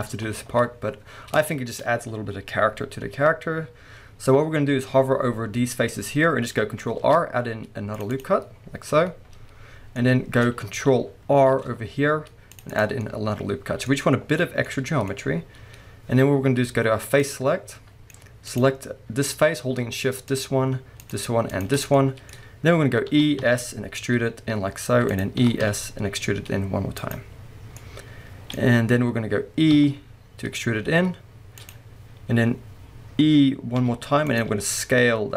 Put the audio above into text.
to do this part, but I think it just adds a little bit of character to the character. So what we're going to do is hover over these faces here and just go Control R, add in another loop cut, like so. And then go Control R over here and add in another loop cut. So we just want a bit of extra geometry. And then what we're going to do is go to our face select, select this face, holding Shift this one, and this one. Then we're going to go ES and extrude it in like so, and then ES and extrude it in one more time. And then we're going to go E to extrude it in, and then E one more time, and then we're going to scale